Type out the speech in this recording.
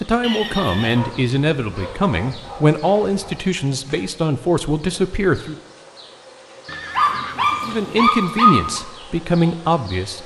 The time will come, and is inevitably coming, when all institutions based on force will disappear through even inconvenience becoming obvious